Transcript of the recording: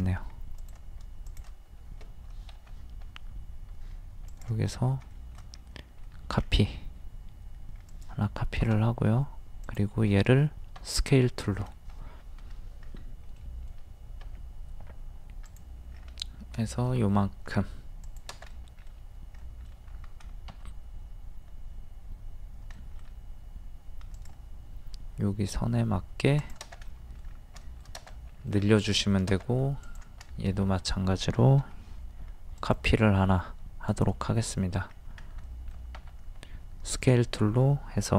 네요. 여기서 카피 하나 카피를 하고요. 그리고 얘를 스케일 툴로 해서 요만큼 여기 선에 맞게 늘려주시면 되고, 얘도 마찬가지로 카피를 하나 하도록 하겠습니다. 스케일 툴로 해서